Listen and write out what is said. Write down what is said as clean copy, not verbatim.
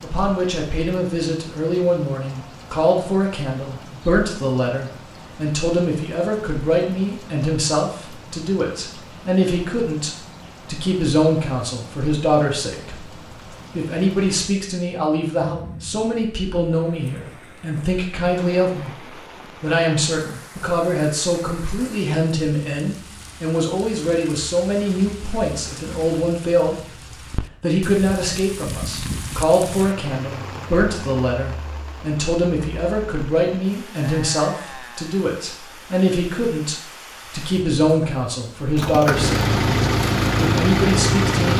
Upon which I paid him a visit early one morning, called for a candle, burnt the letter, and told him if he ever could write me and himself, to do it, and if he couldn't, to keep his own counsel for his daughter's sake. If anybody speaks to me, I'll leave the house. So many people know me here, and think kindly of me, that I am certain Micawber had so completely hemmed him in, and was always ready with so many new points if an old one failed, that he could not escape from us, called for a candle, burnt the letter, and told him if he ever could write me and himself, to do it, and if he couldn't, to keep his own counsel for his daughter's sake. If anybody speaks to me,